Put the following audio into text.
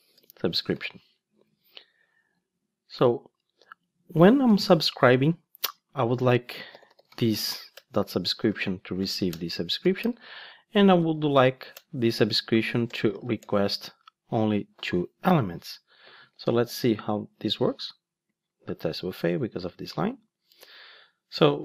subscription. So when I'm subscribing, I would like this .subscription to receive the subscription, and I would like the subscription to request only 2 elements. So let's see how this works. The test will fail because of this line. So